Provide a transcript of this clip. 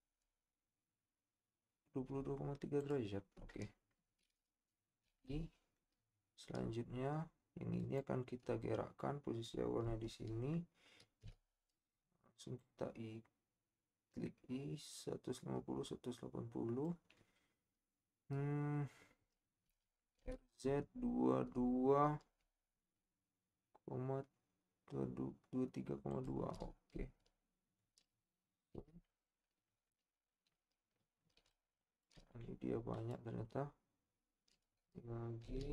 22,3 derajat. Oke. Jadi selanjutnya yang ini akan kita gerakkan posisi awalnya di sini. Langsung kita klik I 150 180. RZ 23,2. Oke. Ini dia banyak ternyata. Lagi